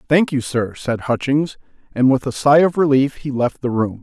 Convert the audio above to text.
"Thank you, sir," said Hutchings, and with a sigh of relief he left the room.